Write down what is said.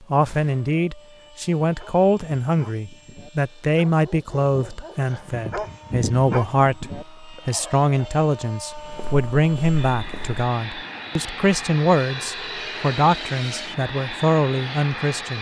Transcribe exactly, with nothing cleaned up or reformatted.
Often, indeed, she went cold and hungry, that they might be clothed and fed. His noble heart, his strong intelligence, would bring him back to God. He used Christian words for doctrines that were thoroughly unchristian.